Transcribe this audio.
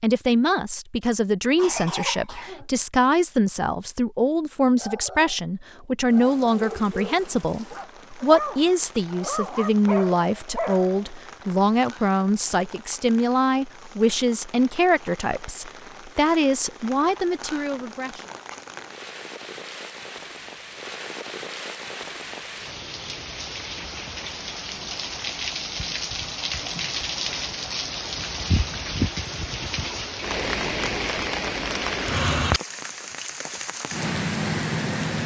And if they must, because of the dream censorship, disguise themselves through old forms of expression which are no longer comprehensible, what is the use of giving new life to old, long outgrown psychic stimuli, wishes, and character types? That is, why the material regression?